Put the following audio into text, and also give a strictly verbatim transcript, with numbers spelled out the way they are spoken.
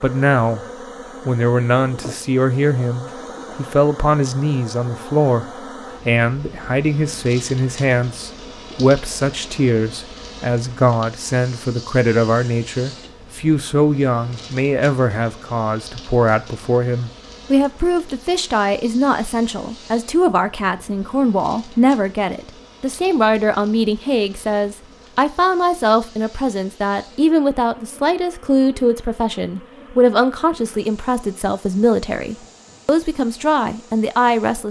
But now, when there were none to see or hear him, he fell upon his knees on the floor, and, hiding his face in his hands, wept such tears as God send for the credit of our nature, few so young may ever have cause to pour out before him. We have proved the fish diet is not essential, as two of our cats in Cornwall never get it. The same writer on Meeting Haig says, I found myself in a presence that, even without the slightest clue to its profession, would have unconsciously impressed itself as military. The nose becomes dry, and the eye restless.